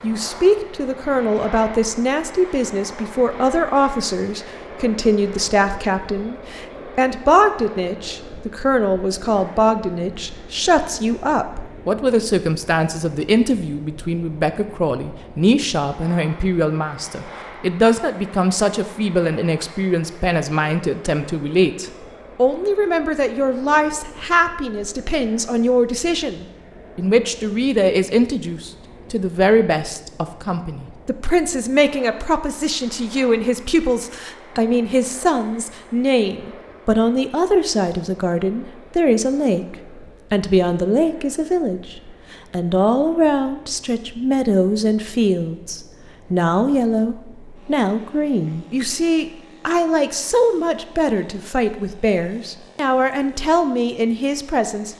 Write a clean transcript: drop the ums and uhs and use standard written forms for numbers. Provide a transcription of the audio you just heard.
You speak to the colonel about this nasty business before other officers, continued the staff captain, and Bogdanich, the colonel was called Bogdanich, shuts you up. What were the circumstances of the interview between Rebecca Crawley, knee-sharp, and her imperial master? It does not become such a feeble and inexperienced pen as mine to attempt to relate. Only remember that your life's happiness depends on your decision, in which the reader is introduced to the very best of company. The prince is making a proposition to you in his his son's name. But on the other side of the garden there is a lake, and beyond the lake is a village, and all around stretch meadows and fields, now yellow, now green. You see, I like so much better to fight with bears. And tell me in his presence